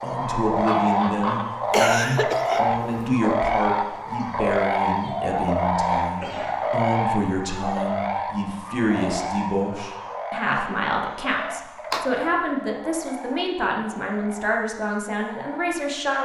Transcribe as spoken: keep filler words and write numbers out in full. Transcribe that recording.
into oblivion then, on, on and do your part, ye burying, ebbing tide. On for your time, ye furious debauch. Half mile that counts. So it happened that this was the main thought in his mind when the starter's gong sounded and the racers shot